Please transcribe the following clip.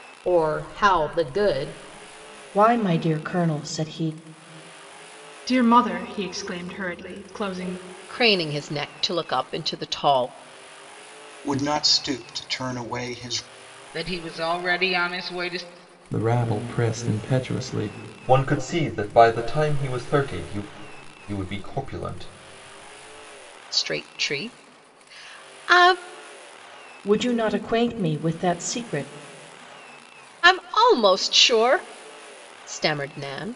or how the good. Why, my dear Colonel, said he. Dear mother, he exclaimed hurriedly, craning his neck to look up into the tall, would not stoop to turn away his... That he was already on his way to... The rabble pressed impetuously. One could see that by the time he was 30, he would be corpulent. Straight tree. Would you not acquaint me with that secret? I'm almost sure, stammered Nan.